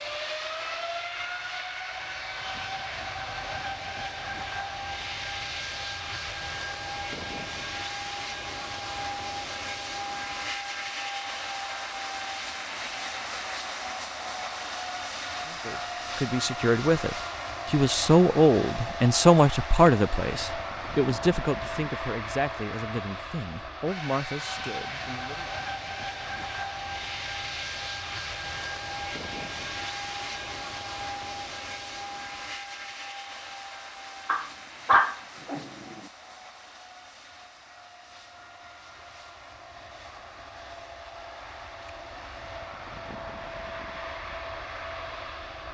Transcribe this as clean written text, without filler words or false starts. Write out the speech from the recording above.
Could be secured with it. She was so old and so much a part of the place, it was difficult to think of her exactly as a living thing. Old Martha stood in the middle.